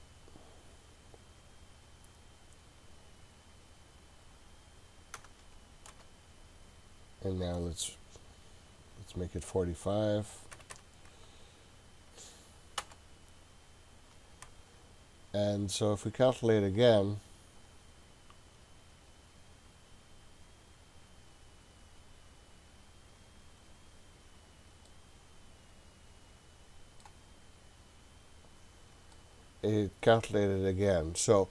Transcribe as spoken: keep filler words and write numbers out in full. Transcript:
And now let's let's make it forty-five. And so if we calculate again, it calculated again. So